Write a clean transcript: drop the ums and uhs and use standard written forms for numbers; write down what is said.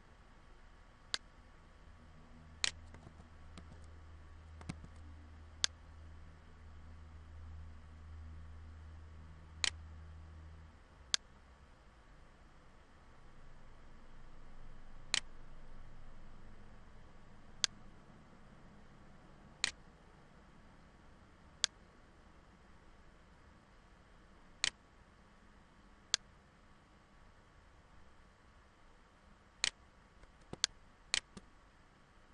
(no speech)